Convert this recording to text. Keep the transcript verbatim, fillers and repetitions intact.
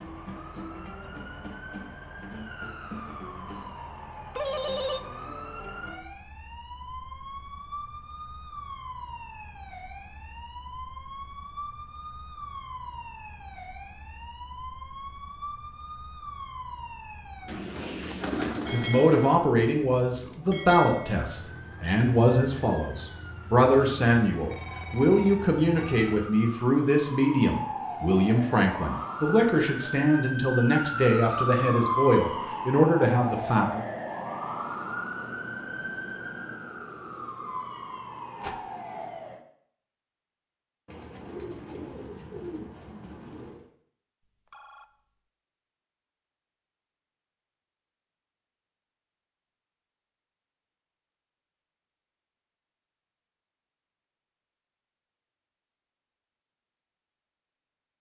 His mode of operating was the ballot test, and was as follows. Brother Samuel, will you communicate with me through this medium? William Franklin. The liquor should stand until the next day after the head is boiled, in order to have the fat.